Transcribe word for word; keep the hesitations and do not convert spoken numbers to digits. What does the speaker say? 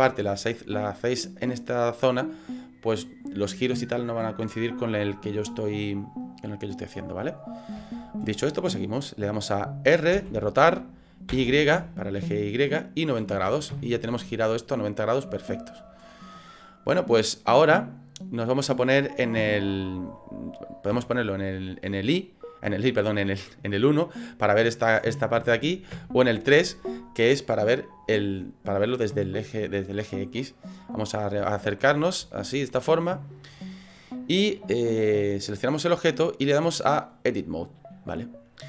parte la hacéis, la hacéis en esta zona, pues los giros y tal no van a coincidir con el que yo estoy, con el que yo estoy haciendo, ¿vale? Dicho esto, pues seguimos. Le damos a R de rotar, Y para el eje Y y noventa grados. Y ya tenemos girado esto a noventa grados perfectos. Bueno, pues ahora nos vamos a poner en el... Podemos ponerlo en el, en el I, en el I, perdón, en el, en el uno para ver esta, esta parte de aquí, o en el tres, que es para ver el, para verlo desde el eje, desde el eje X. Vamos a, a acercarnos así, de esta forma, y eh, seleccionamos el objeto y le damos a Edit Mode, ¿vale?